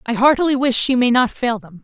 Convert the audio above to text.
I heartily wish she may not fail them.